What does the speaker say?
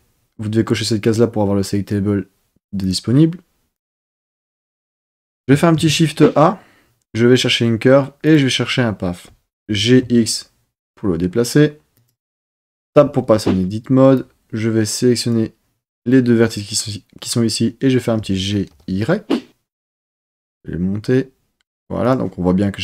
Vous devez cocher cette case-là pour avoir le selectable de disponible. Je vais faire un petit Shift A. Je vais chercher une curve et je vais chercher un path. GX pour le déplacer. Tab pour passer en edit mode. Je vais sélectionner les deux vertices qui sont ici et je vais faire un petit GY. Je vais les monter. Voilà, donc on voit bien que